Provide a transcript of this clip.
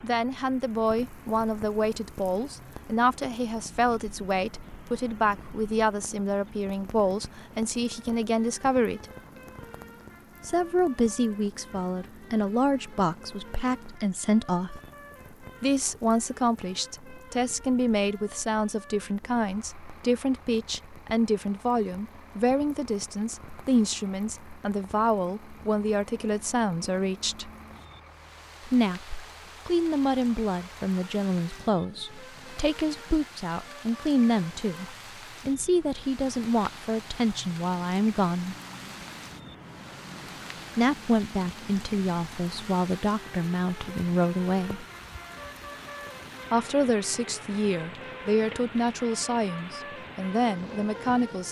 Then hand the boy one of the weighted balls, and after he has felt its weight, put it back with the other similar appearing balls and see if he can again discover it. Several busy weeks followed, and a large box was packed and sent off. This once accomplished, tests can be made with sounds of different kinds, different pitch and different volume, varying the distance, the instruments and the vowel when the articulate sounds are reached. Now, clean the mud and blood from the gentleman's clothes. Take his boots out and clean them too, and see that he doesn't want for attention while I am gone. Nap went back into the office while the doctor mounted and rode away. After their 6th year, they are taught natural science, and then the mechanical